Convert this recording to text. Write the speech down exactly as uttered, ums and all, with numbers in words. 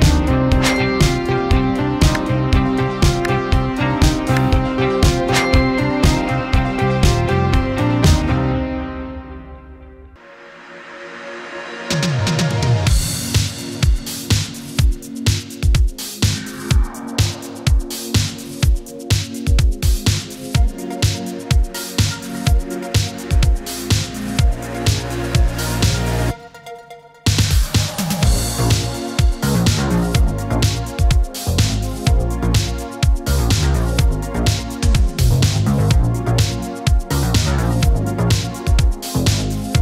(no speech)